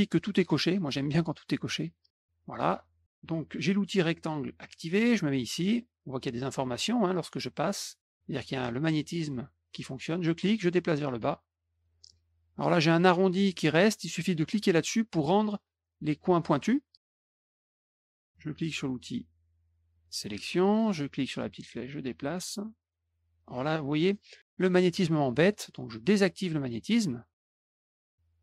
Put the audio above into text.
que tout est coché. Moi, j'aime bien quand tout est coché. Voilà. Donc, j'ai l'outil rectangle activé. Je me mets ici. On voit qu'il y a des informations lorsque je passe. C'est-à-dire qu'il y a le magnétisme qui fonctionne. Je clique, je déplace vers le bas. Alors là, j'ai un arrondi qui reste. Il suffit de cliquer là-dessus pour rendre les coins pointus. Je clique sur l'outil sélection. Je clique sur la petite flèche, je déplace. Alors là, vous voyez, le magnétisme m'embête. Donc, je désactive le magnétisme.